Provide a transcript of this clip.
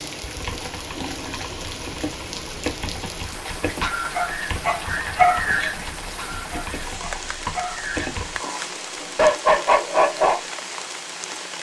(no speech)